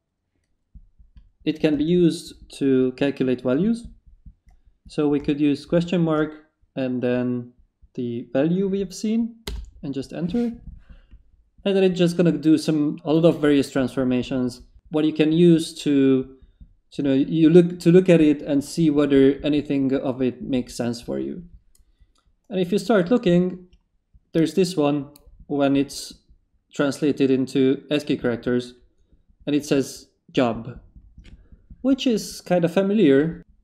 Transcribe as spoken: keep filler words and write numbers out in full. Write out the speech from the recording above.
it can be used to calculate values. So we could use question mark and then the value we have seen and just enter. And then it's just gonna do some a lot of various transformations. What you can use to, you know, you look to look at it and see whether anything of it makes sense for you. And if you start looking, there's this one when it's translated into ASCII characters, and it says job, which is kind of familiar.